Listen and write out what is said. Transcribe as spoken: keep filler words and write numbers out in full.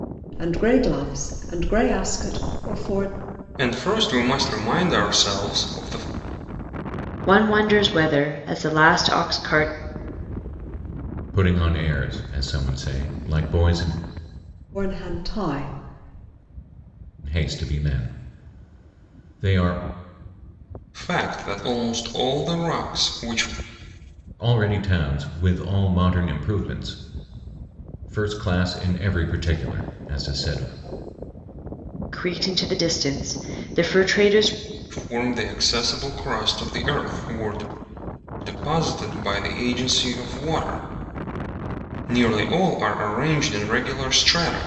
and grey gloves, and grey ascot, or for... And first we must remind ourselves of the... One wonders whether, as the last ox cart... Putting on airs, as some would say, like boys in... Or in hand tie. Haste to be men. They are... Fact that almost all the rocks which... Already towns with all modern improvements. First class in every particular, as is said. Creaked into the distance, the fur traders formed the accessible crust of the earth, were deposited by the agency of water. Nearly all are arranged in regular strata,